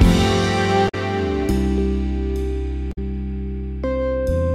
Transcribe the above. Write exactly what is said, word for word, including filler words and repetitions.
(no speech)